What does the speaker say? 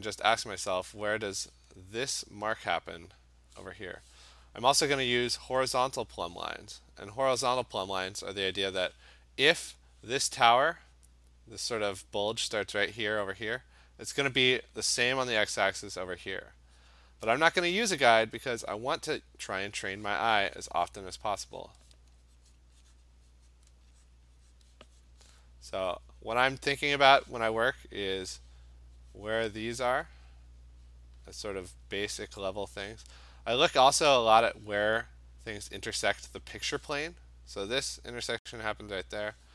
just ask myself, where does this mark happen over here? I'm also going to use horizontal plumb lines. And horizontal plumb lines are the idea that if this tower, this sort of bulge starts right here over here, it's going to be the same on the x-axis over here. But I'm not going to use a guide because I want to try and train my eye as often as possible. So what I'm thinking about when I work is where these are, as sort of basic level things. I look also a lot at where things intersect the picture plane. So this intersection happens right there.